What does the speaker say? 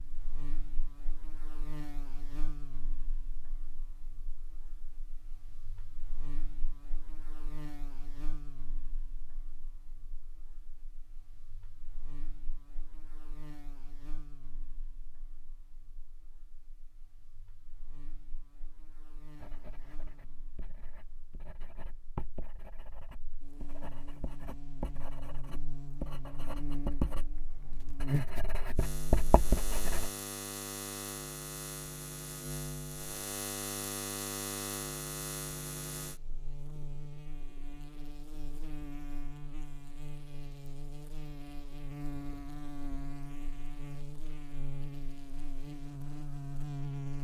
(no speech)